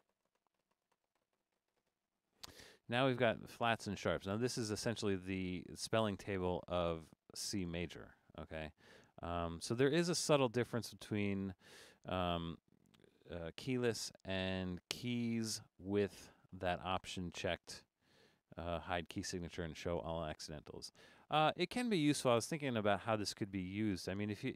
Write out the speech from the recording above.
Now we've got flats and sharps. Now this is essentially the spelling table of C major, okay? So there is a subtle difference between keyless and keys with that option checked, hide key signature and show all accidentals. It can be useful. I was thinking about how this could be used. I mean, if